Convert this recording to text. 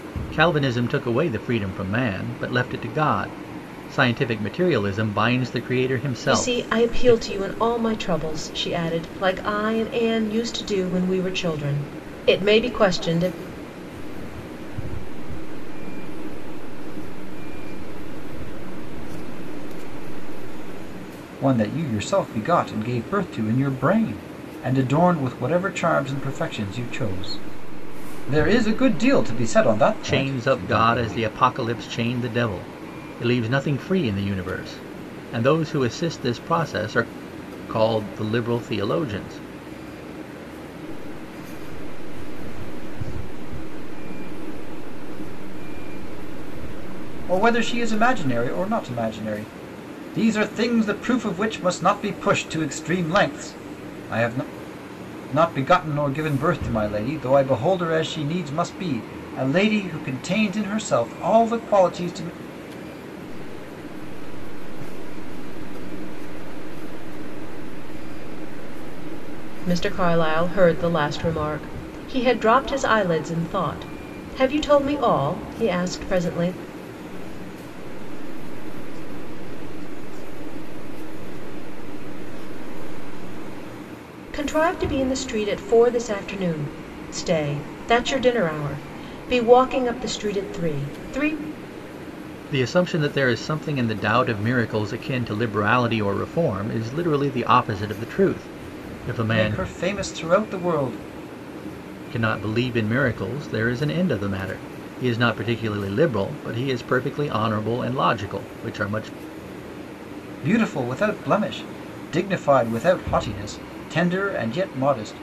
Calvinism took away the freedom from man, but left it to God. Scientific materialism binds the Creator himself. You see, I appeal to you in all my troubles, she added, like I and Anne used to do when we were children. It may be questioned if... one that you yourself begot and gave birth to in your brain, and adorned with whatever charms and perfections you chose. There is a good deal to be said on that point. Chains up God as the apocalypse chained the devil. It leaves nothing free in the universe. And those who assist this process are called the liberal theologians. Or whether she is imaginary or not imaginary. These are things the proof of which must not be pushed to extreme lengths. I have not begotten nor given birth to my lady, though I behold her as she needs must be, a lady who contains in herself all the qualities to... Mr. Carlyle heard the last remark. He had dropped his eyelids in thought. "Have you told me all?" he asked presently. Contrive to be in the street at 4 this afternoon. Stay. That's your dinner hour. Be walking up the street at 3. 3. The assumption that there is something in the doubt of miracles akin to liberality or reform is literally the opposite of the truth. If a man... make her famous throughout the world. ...cannot believe in miracles, there is an end of the matter. He is not particularly liberal, but he is perfectly honorable and logical, which are much... beautiful without blemish, dignified without haughtiness, tender and yet modest,